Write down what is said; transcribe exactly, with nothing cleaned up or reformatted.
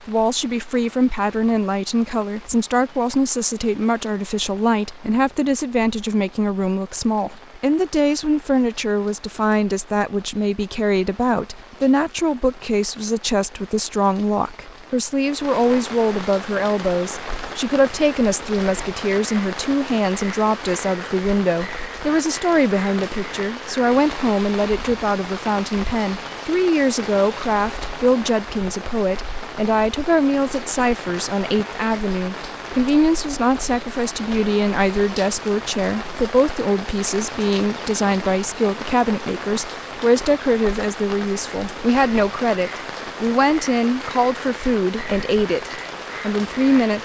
The walls should be free from pattern and light and color, since dark walls necessitate much artificial light and have the disadvantage of making a room look small. In the days when furniture was defined as that which may be carried about, the natural bookcase was a chest with a strong lock. Her sleeves were always rolled above her elbows. She could have taken us three musketeers in her two hands and dropped us out of the window. There was a story behind the picture, so I went home and let it drip out of her fountain pen. Three years ago, Kraft, Bill Judkins, a poet, and I took our meals at Cypher's on eighth avenue. Convenience was not sacrificed to beauty in either desk or chair, for both the old pieces, being designed by skilled cabinet makers, were as decorative as they were useful. We had no credit. We went in, called for food, and ate it, and in three minutes